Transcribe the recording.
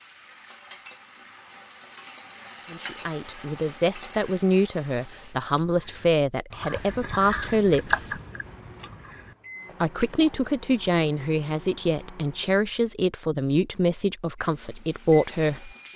And she ate with a zest that was new to her the humblest fare that had ever passed her lips. I quickly took it to Jane, who has it yet, and cherishes it for the mute message of comfort it brought her.